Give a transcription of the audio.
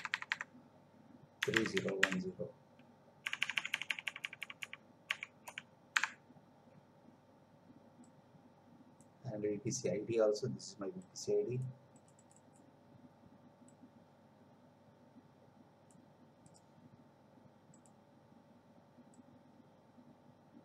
3010. And VPC ID also, this is my VPC ID.